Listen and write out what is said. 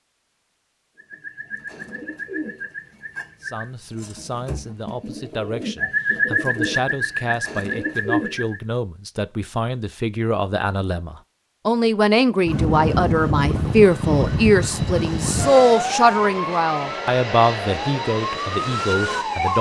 Sun through the signs in the opposite direction, and from the shadows cast by equinoctial gnomons that we find the figure of the analemma. Only when angry do I utter my fearful, ear-splitting, soul-shuddering growl. High above the he-goat and the eagle and the